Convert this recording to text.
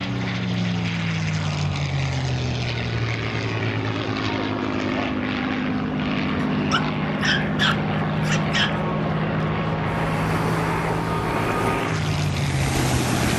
(no speech)